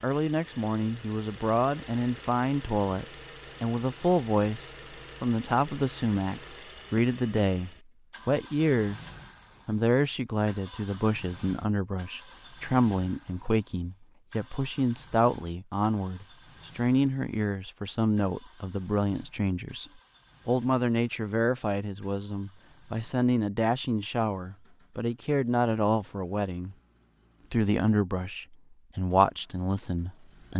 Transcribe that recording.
Early next morning he was abroad and in fine toilet, and with a full voice, from the top of the sumac, greeted the day. "Wet year!" And there she glided through the bushes and underbrush, trembling and quaking, yet pushing stoutly onward, straining her ears for some note of the brilliant strangers. Old Mother Nature verified his wisdom by sending a dashing shower, but he cared not at all for a wetting. Through the underbrush, and watched and listened